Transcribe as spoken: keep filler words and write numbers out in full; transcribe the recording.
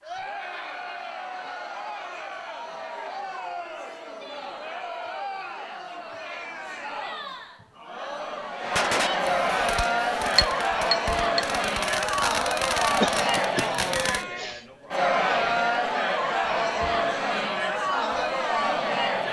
(no speech)